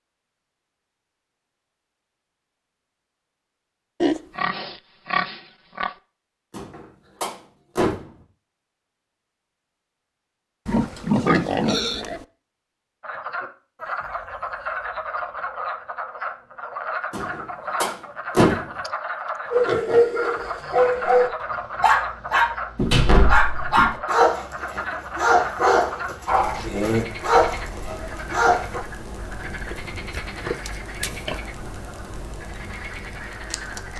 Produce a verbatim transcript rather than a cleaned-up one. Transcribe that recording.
(no speech)